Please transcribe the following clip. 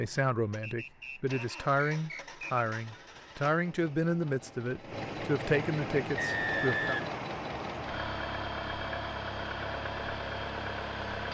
They sound romantic, but it is tiring to have been in the midst of it, to have taken the tickets, to have come.